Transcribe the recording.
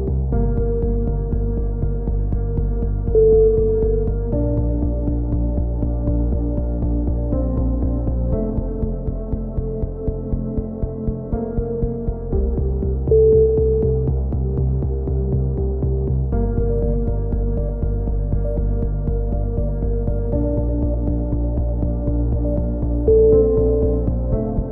(no speech)